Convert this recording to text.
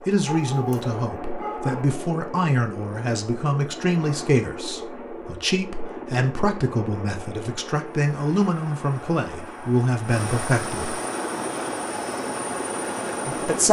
It is reasonable to hope that before iron ore has become extremely scarce, a cheap and practicable method of extracting aluminum from clay will have been perfected.